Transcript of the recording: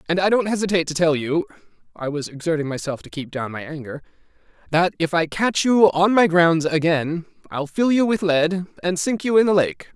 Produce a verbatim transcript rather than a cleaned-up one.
And I don't hesitate to tell you, I was exerting myself to keep down my anger, that if I catch you on my grounds again, I'll fill you with lead and sink you in the lake.